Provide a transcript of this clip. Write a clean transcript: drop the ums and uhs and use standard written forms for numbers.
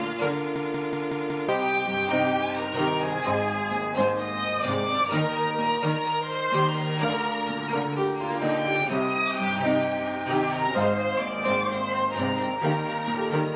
(no speech)